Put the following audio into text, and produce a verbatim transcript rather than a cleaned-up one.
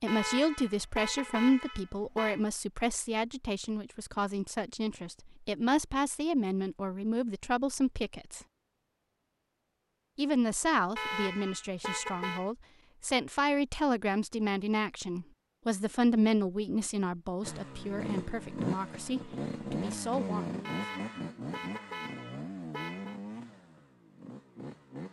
It must yield to this pressure from the people, or it must suppress the agitation which was causing such interest. It must pass the amendment or remove the troublesome pickets. Even the South, the administration's stronghold, sent fiery telegrams demanding action. Was the fundamental weakness in our boast of pure and perfect democracy to be so wanton?